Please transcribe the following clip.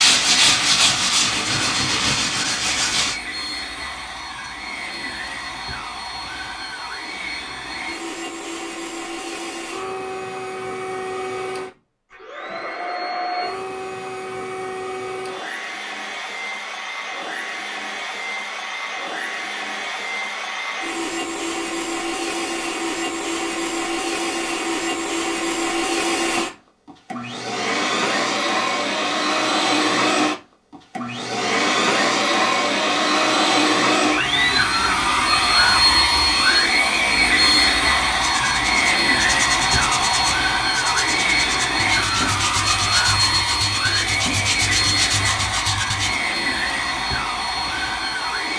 (no speech)